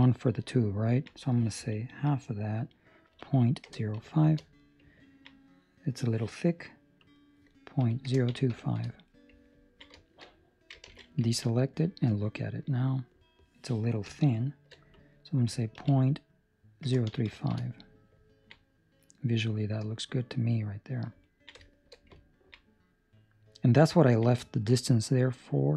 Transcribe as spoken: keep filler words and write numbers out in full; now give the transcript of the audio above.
one for the two, right? So I'm going to say half of that, zero point zero five. It's a little thick, zero point zero two five. Deselect it and look at it now. It's a little thin, so I'm going to say zero point zero three five. Visually that looks good to me right there. And that's what I left the distance there for.